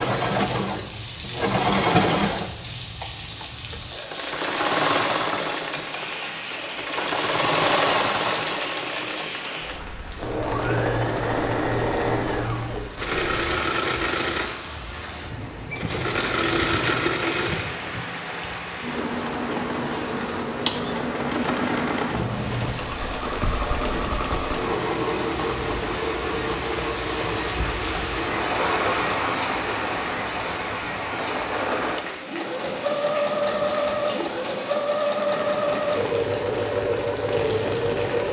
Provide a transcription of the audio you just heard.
(no speech)